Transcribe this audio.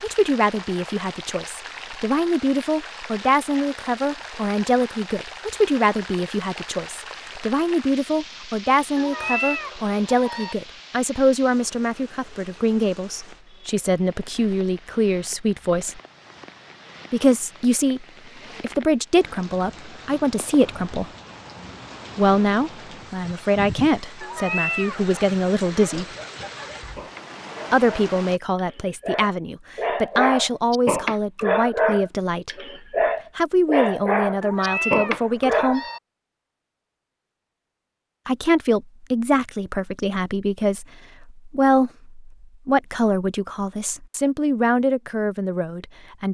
Which would you rather be if you had the choice? Divinely beautiful, or dazzlingly clever, or angelically good? Which would you rather be if you had the choice? Divinely beautiful, or dazzlingly clever, or angelically good? I suppose you are Mr. Matthew Cuthbert of Green Gables, she said in a peculiarly clear, sweet voice. Because, you see, if the bridge did crumple up, I'd want to see it crumple. Well now, I'm afraid I can't, said Matthew, who was getting a little dizzy. Other people may call that place the Avenue, but I shall always call it the White Way of Delight. Have we really only another mile to go before we get home? I can't feel exactly perfectly happy because, well, what color would you call this? Simply rounded a curve in the road and